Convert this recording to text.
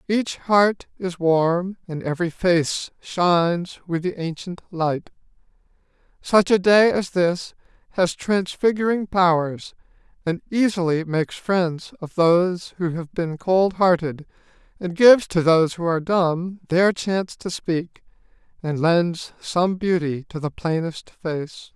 Each heart is warm, and every face shines with the ancient light. Such a day as this has transfiguring powers, and easily makes friends of those who have been cold-hearted, and gives to those who are dumb their chance to speak, and lends some beauty to the plainest face.